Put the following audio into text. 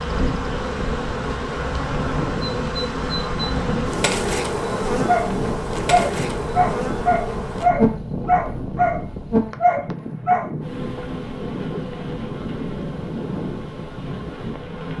(no speech)